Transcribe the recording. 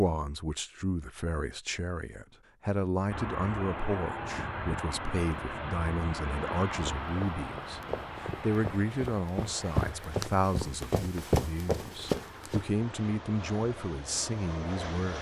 swans which drew the fairy's chariot had alighted under a porch which was paved with diamonds and had arches of rubies. They were greeted on all sides by thousands of beautiful youths, who came to meet them joyfully, singing these words.